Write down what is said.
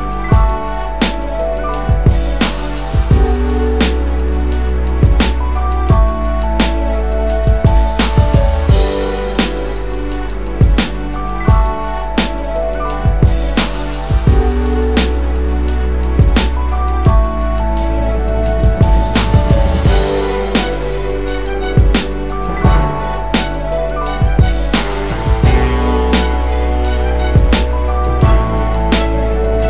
(no speech)